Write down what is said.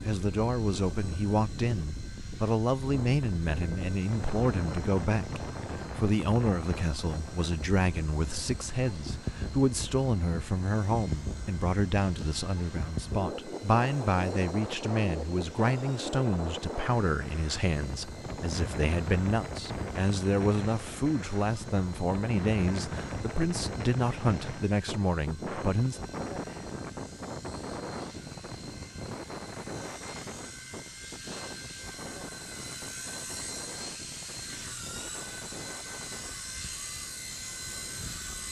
As the door was open, he walked in, but a lovely maiden met him and implored him to go back, for the owner of the castle was a dragon with 6 heads, who had stolen her from her home and brought her down to this underground spot. By and by they reached a man who was grinding stones to powder in his hands, as if they had been nuts. As there was enough food to last them for many days, the prince did not hunt the next morning, but